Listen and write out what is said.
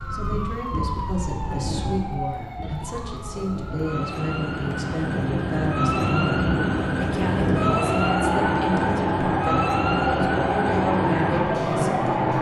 So they drank this pleasant, this sweet water, and such it seemed to be as readily expended with God as the water. Mechanically his hand slipped into his pocket, his water aromatic